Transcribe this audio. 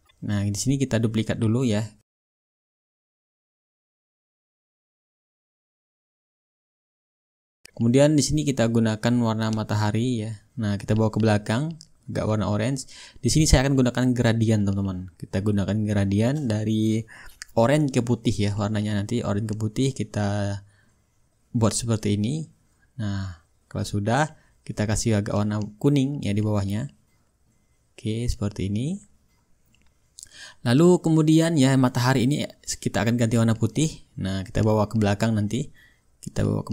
Nah, di sini kita duplikat dulu ya. Kemudian di sini kita gunakan warna matahari ya. Nah, kita bawa ke belakang agak warna orange. Di sini saya akan gunakan gradient, teman-teman. Kita gunakan gradient dari orange ke putih ya, warnanya nanti orange ke putih kita buat seperti ini. Nah, kalau sudah kita kasih agak warna kuning ya di bawahnya. Oke, seperti ini. Lalu kemudian ya matahari ini kita akan ganti warna putih. Nah, kita bawa ke belakang nanti. Kita bawa ke